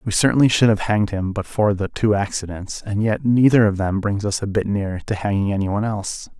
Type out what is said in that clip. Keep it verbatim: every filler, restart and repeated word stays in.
We certainly should have hanged him but for the two accidents, and yet neither of them brings us a bit nearer to hanging anyone else.